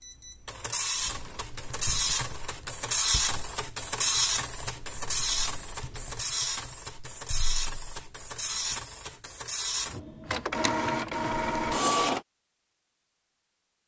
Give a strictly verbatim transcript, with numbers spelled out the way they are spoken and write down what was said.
(no speech)